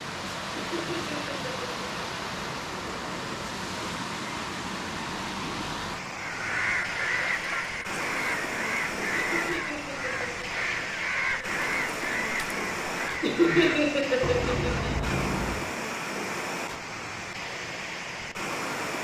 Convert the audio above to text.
(no speech)